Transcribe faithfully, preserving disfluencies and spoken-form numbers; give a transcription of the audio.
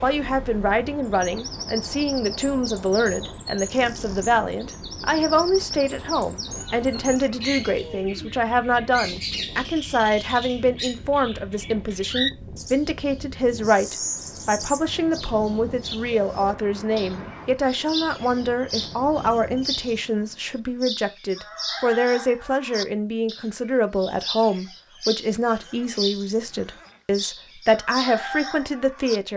While you have been riding and running, and seeing the tombs of the learned, and the camps of the valiant, I have only stayed at home, and intended to do great things which I have not done. Akenside, having been informed of this imposition, vindicated his right by publishing the poem with its real author's name. Yet I shall not wonder if all our invitations should be rejected, for there is a pleasure in being considerable at home, which is not easily resisted. Is that I have frequented the theatre